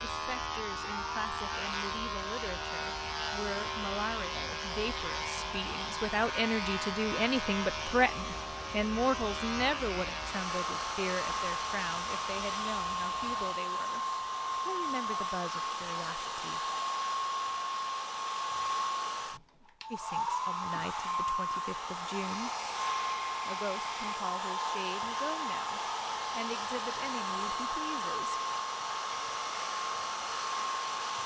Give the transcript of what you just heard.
specters in classic and medieval literature were malarial, vaporous beings without energy to do anything but threaten, and mortals never would have trembled with fear at their frown if they had known how feeble they were. I remember the buzz of curiosity. Precincts on the night of the 25th of June. A ghost can call his shade his own now, and exhibit any mood he pleases.